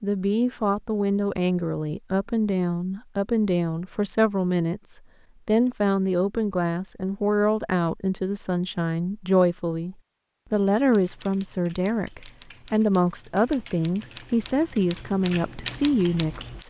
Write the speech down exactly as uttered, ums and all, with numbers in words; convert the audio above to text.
The bee fought the window angrily, up and down, up and down, for several minutes, then found the open glass and whirled out into the sunshine joyfully. "The letter is from Sir Deryck, and amongst other things he says he is coming up to see you next